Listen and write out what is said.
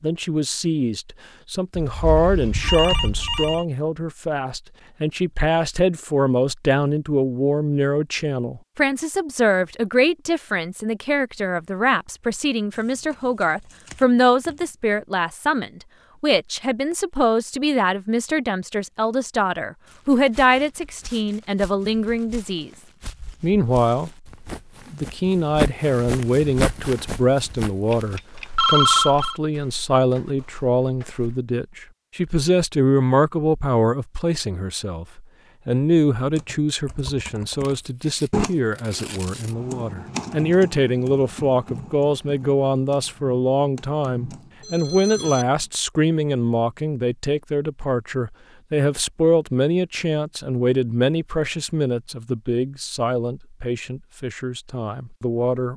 Then she was seized. Something hard and sharp and strong held her fast, and she passed head foremost down into a warm, narrow channel. Frances observed a great difference in the character of the raps proceeding from Mr. Hogarth from those of the spirit last summoned, which had been supposed to be that of Mr. Dempster's eldest daughter, who had died at 16 and of a lingering disease. Meanwhile, the keen-eyed heron, wading up to its breast in the water, comes softly and silently trawling through the ditch. She possessed a remarkable power of placing herself, and knew how to choose her position so as to disappear, as it were, in the water. An irritating little flock of gulls may go on thus for a long time, and when at last, screaming and mocking, they take their departure, they have spoilt many a chance and wasted many precious minutes of the big, silent, patient fisher's time. The water